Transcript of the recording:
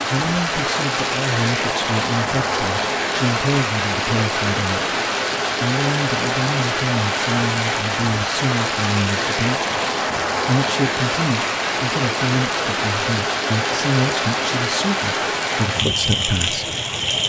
Anyone perceived that all markets were ineffective to interrogate the terrified. I learned that Madame had signed to reveal soon after Lena's departure, and that she had continued until a few minutes before her death, and at the same instant she was certain that a footstep passed.